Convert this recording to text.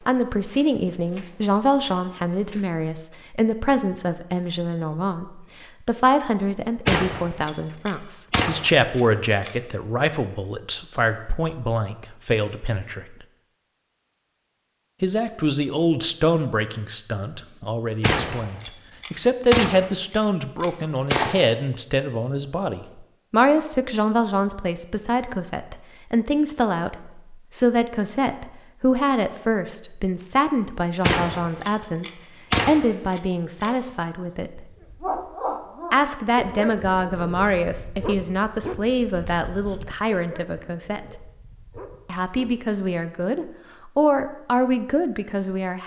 On the preceding evening, Jean Valjean handed to Marius, in the presence of M. Gillenormand, the 584,000 francs. This chap wore a jacket that rifle bullets fired point blank failed to penetrate. His act was the old stone-breaking stunt, already explained, except that he had the stones broken on his head instead of on his body. Marius took Jean Valjean's place beside Cosette, and things fell out so that Cosette, who had at first been saddened by Jean Valjean's absence, ended by being satisfied with it. Ask that demagogue of a Marius if he is not the slave of that little tyrant of a Cosette. Happy because we are good, or are we good because we are